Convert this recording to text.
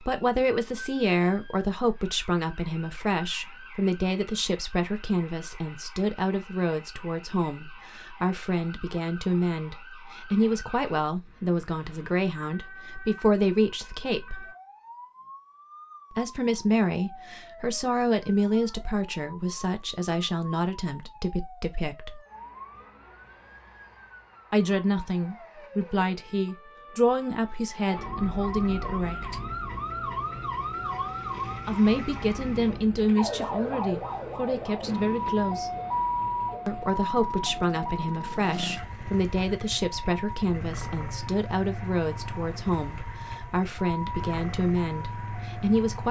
But whether it was the sea air, or the hope which sprung up in him afresh from the day that the ship spread her canvas and stood out of the roads towards home, our friend began to amend, and he was quite well, though as gaunt as a greyhound, before they reached the Cape. As for Miss Mary, her sorrow at Amelia's departure was such as I shall not attempt to depict. "I dread nothing," replied he, drawing up his head and holding it erect. "I've maybe gotten them into a mischief already, for they kept it very close." Or the hope which sprung up in him afresh from the day that the ship spread her canvas and stood out of the roads towards home, our friend began to amend, and he was quite